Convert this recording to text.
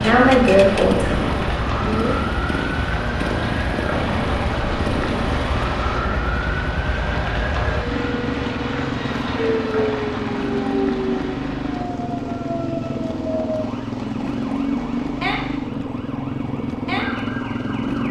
Now my dear Autumn.